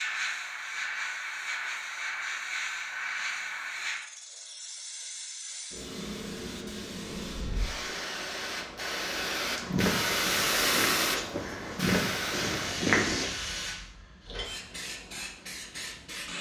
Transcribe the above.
(no speech)